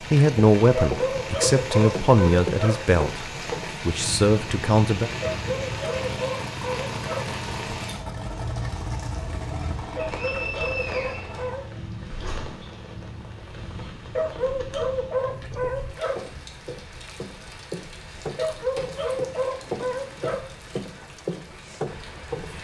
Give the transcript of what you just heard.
He had no weapon, excepting a poniard at his belt, which served to counterbalance.